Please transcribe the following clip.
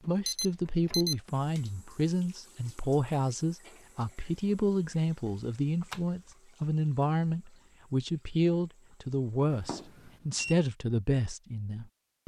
Most of the people we find in prisons and poorhouses are pitiable examples of the influence of an environment which appealed to the worst instead of to the best in them.